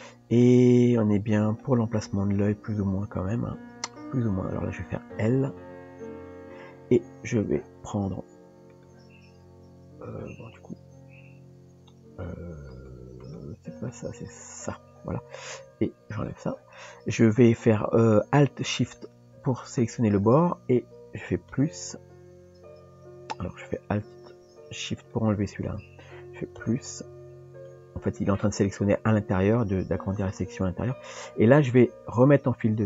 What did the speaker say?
Et on est bien pour l'emplacement de l'œil, plus ou moins quand même. Hein. Plus ou moins. Alors là, je vais faire L. Et je vais prendre... bon, du coup... c'est pas ça, c'est ça. Voilà. Et j'enlève ça. Je vais faire Alt-Shift pour sélectionner le bord. Et je fais plus. Alors, je fais Alt-Shift pour enlever celui-là. Je fais plus. En fait, il est en train de sélectionner à l'intérieur, d'agrandir la section à l'intérieur. Et là, je vais remettre en fil de